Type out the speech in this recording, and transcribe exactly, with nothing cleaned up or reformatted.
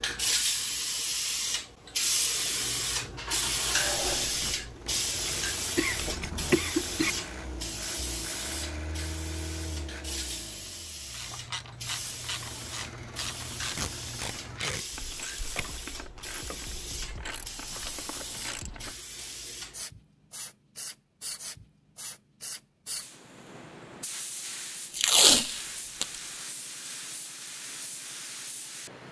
(no speech)